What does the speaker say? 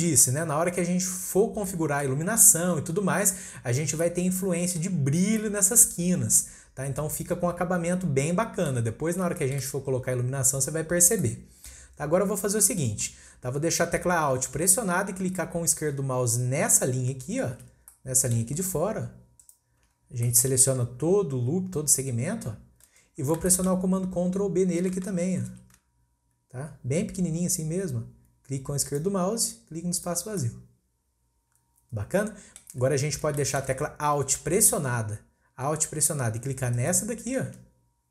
disse, né? Na hora que a gente for configurar a iluminação e tudo mais, a gente vai ter influência de brilho nessas quinas, tá? Então fica com um acabamento bem bacana. Depois, na hora que a gente for colocar a iluminação, você vai perceber. Agora eu vou fazer o seguinte, tá? Vou deixar a tecla Alt pressionada e clicar com o esquerdo do mouse nessa linha aqui, ó, nessa linha aqui de fora. A gente seleciona todo o loop, todo o segmento, ó, e vou pressionar o comando Ctrl B nele aqui também, ó, tá? Bem pequenininho assim mesmo. Clique com o esquerdo do mouse, clique no espaço vazio. Bacana? Agora a gente pode deixar a tecla Alt pressionada e clicar nessa daqui, ó,